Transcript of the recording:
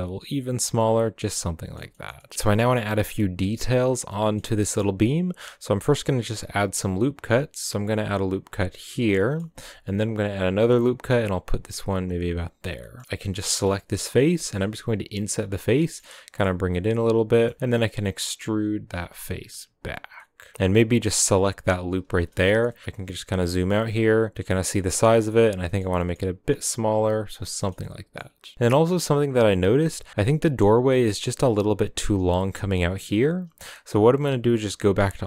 level even smaller, just something like that. So I now want to add a few details onto this little beam. So I'm first going to just add some loop cuts. So I'm going to add a loop cut here, and then I'm going to add another loop cut, and I'll put this one maybe about there. I can just select this face, and I'm just going to inset the face, kind of bring it in a little bit, and then I can extrude that face back. And maybe just select that loop right there. I can just kind of zoom out here to kind of see the size of it, and I think I want to make it a bit smaller, so something like that. And also something that I noticed, I think the doorway is just a little bit too long coming out here. So what I'm going to do is just go back to